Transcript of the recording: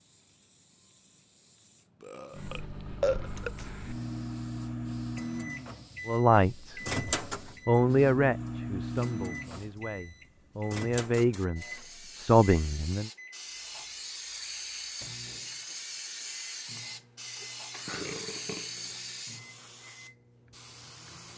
A light. Only a wretch who stumbles on his way. Only a vagrant sobbing in the...